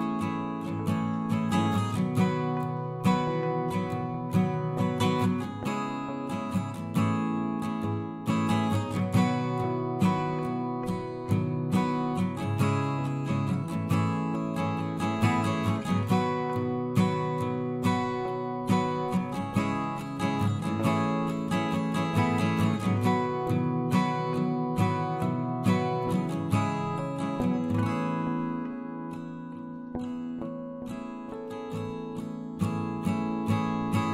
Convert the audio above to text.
(no speech)